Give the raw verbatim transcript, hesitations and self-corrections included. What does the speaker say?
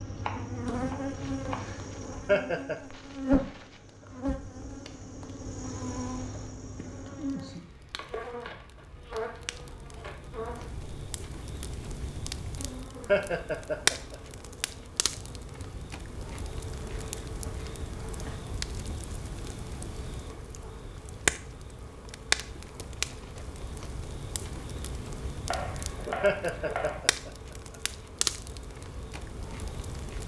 (no speech)